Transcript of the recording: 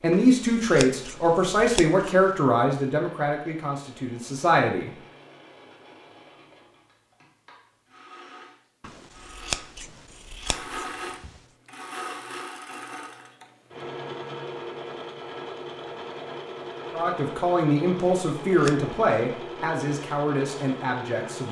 And these two traits are precisely what characterize the democratically constituted society. Of calling the impulse of fear into play, as is cowardice and abject submission.